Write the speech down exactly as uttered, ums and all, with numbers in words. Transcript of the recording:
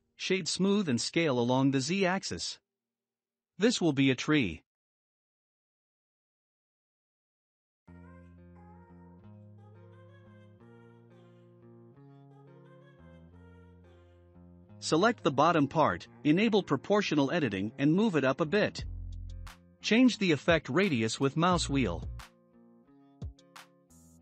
shade smooth and scale along the z-axis. This will be a tree. Select the bottom part, enable proportional editing and move it up a bit. Change the effect radius with mouse wheel.